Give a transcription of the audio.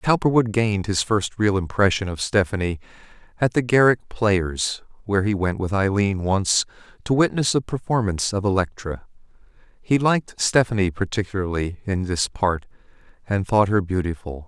Cowperwood gained his first real impression of Stephanie at the Garrick Players, where he went with Eileen once to witness a performance of Elektra. He liked Stephanie particularly in this part and thought her beautiful.